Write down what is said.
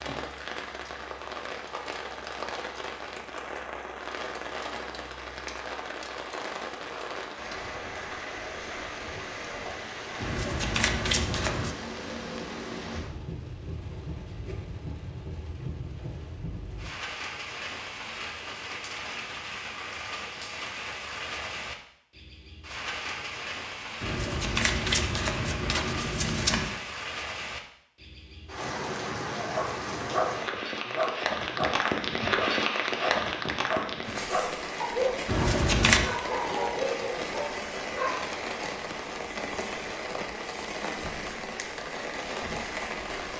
(no speech)